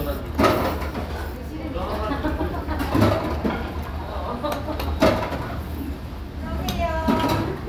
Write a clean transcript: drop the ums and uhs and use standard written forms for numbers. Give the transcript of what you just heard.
(no speech)